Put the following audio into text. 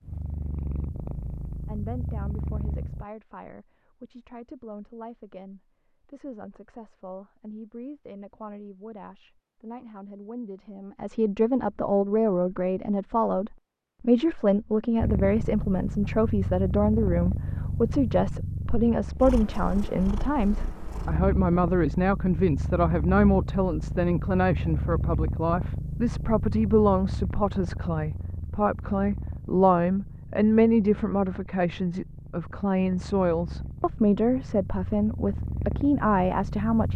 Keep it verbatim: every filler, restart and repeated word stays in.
and bent down before his expired fire, which he tried to blow into life again. This was unsuccessful, and he breathed in a quantity of wood ash. The night hound had winded him as he had driven up the old railroad grade and had followed. Major Flint, looking at the various implements and trophies that adorned the room, would suggest putting a sporting challenge in the Times. I hope my mother is now convinced that I have no more talents than inclination for a public life. This property belongs to potter's clay, pipe clay, loam, and many different modifications of clay in soils. "Major," said Puffin, with a keen eye as to how much